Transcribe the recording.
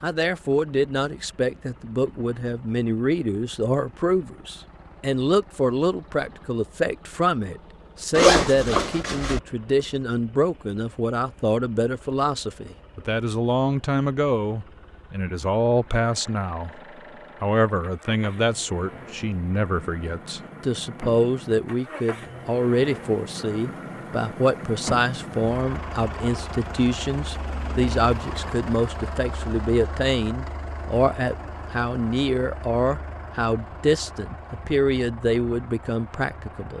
I therefore did not expect that the book would have many readers or approvers, and looked for little practical effect from it, save that of keeping the tradition unbroken of what I thought a better philosophy. But that is a long time ago, and it is all past now. However, a thing of that sort she never forgets. To suppose that we could already foresee by what precise form of institutions these objects could most effectually be attained, or at how near or how distant a period they would become practicable.